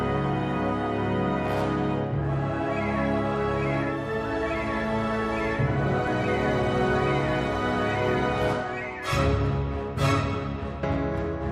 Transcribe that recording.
(no speech)